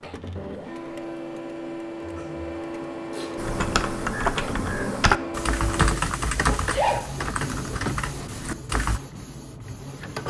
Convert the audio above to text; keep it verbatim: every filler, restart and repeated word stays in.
(no speech)